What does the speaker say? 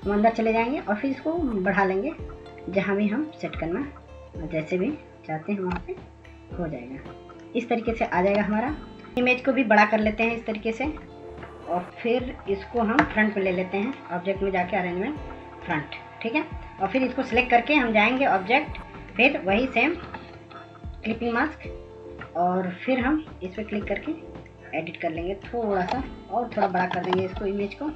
हम अंदर चले जाएंगे और फिर इसको बढ़ा लेंगे जहाँ भी हम सेट करना जैसे भी चाहते हैं वहाँ पे हो जाएगा। इस तरीके से आ जाएगा हमारा। इमेज को भी बड़ा कर लेते हैं इस तरीके से और फिर इसको हम फ्रंट पे ले लेते हैं, ऑब्जेक्ट में जाके अरेंजमेंट फ्रंट, ठीक है। और फिर इसको सिलेक्ट करके हम जाएंगे ऑब्जेक्ट, फिर वही सेम क्लिपिंग मास्क और फिर हम इस पर क्लिक करके एडिट कर लेंगे। थोड़ा सा और थोड़ा बड़ा कर देंगे इसको, इमेज को।